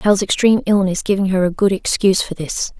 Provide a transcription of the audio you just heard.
Hal's extreme illness giving her a good excuse for this.